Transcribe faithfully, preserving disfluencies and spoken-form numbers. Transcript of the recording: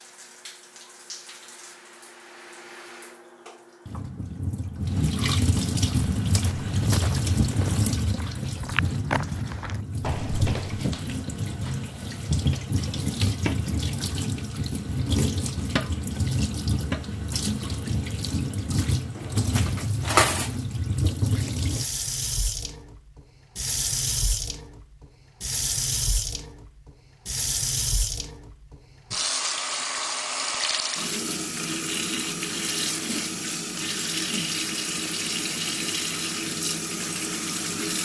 (no speech)